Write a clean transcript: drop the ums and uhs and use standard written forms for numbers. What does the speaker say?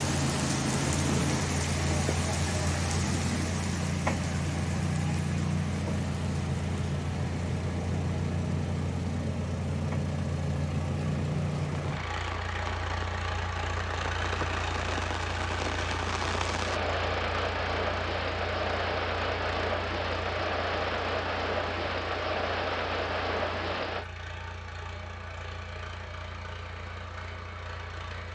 (no speech)